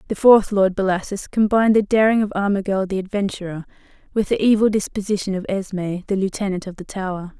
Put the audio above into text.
The fourth Lord Bellasis combined the daring of Armigell the adventurer with the evil disposition of Esme, the lieutenant of the Tower.